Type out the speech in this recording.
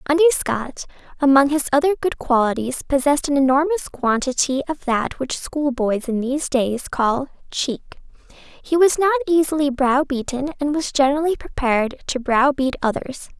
Andrew Scott, among his other good qualities, possessed an enormous quantity of that which schoolboys in these days call cheek. He was not easily browbeaten, and was generally prepared to browbeat others.